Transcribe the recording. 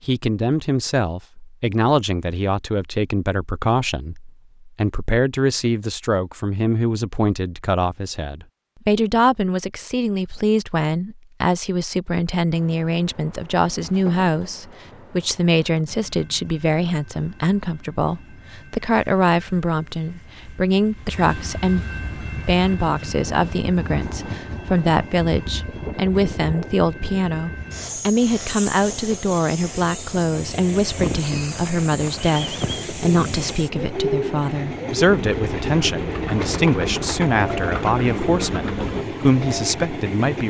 He condemned himself, acknowledging that he ought to have taken better precaution, and prepared to receive the stroke from him who was appointed to cut off his head. Major Dobbin was exceedingly pleased when, as he was superintending the arrangements of Joss's new house, which the Major insisted should be very handsome and comfortable, the cart arrived from Brompton, bringing the trucks and bandboxes of the immigrants from that village, and with them the old piano. Emmy had come out to the door in her black clothes and whispered to him of her mother's death, and not to speak of it to their father. Observed it with attention, and distinguished soon after a body of horsemen, whom he suspected might be